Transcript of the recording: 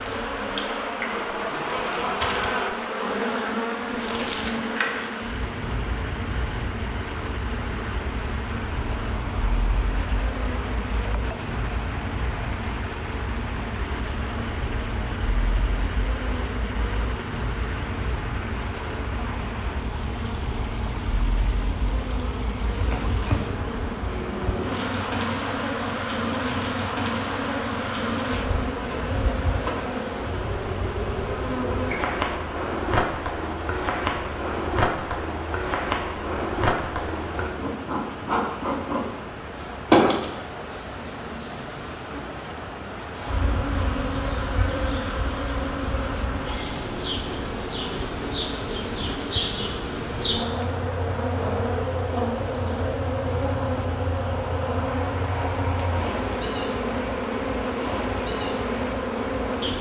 (no speech)